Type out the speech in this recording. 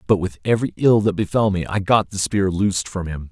But with every ill that befell me, I got the spear loosed from him.